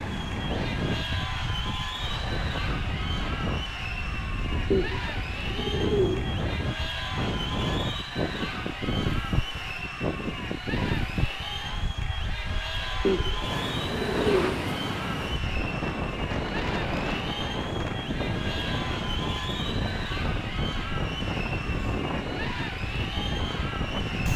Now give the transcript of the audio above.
(no speech)